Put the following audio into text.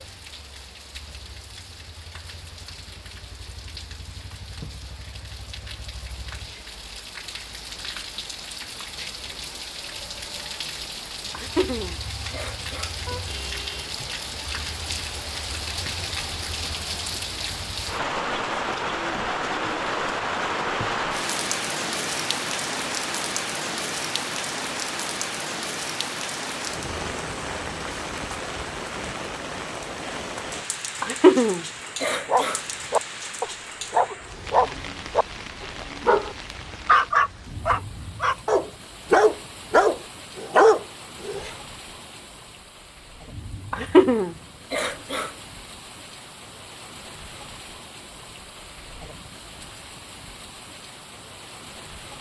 (no speech)